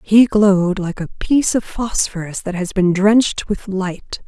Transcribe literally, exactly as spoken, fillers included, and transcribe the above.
He glowed like a piece of phosphorus that has been drenched with light.